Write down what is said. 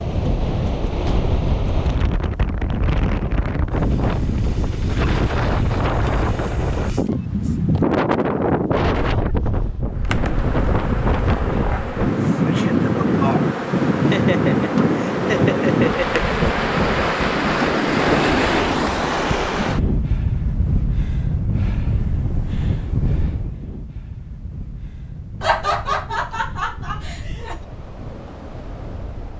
Appreciate the